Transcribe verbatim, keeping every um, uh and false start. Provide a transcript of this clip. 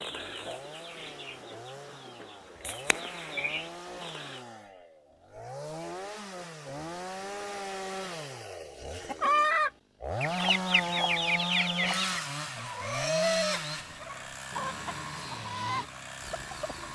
(no speech)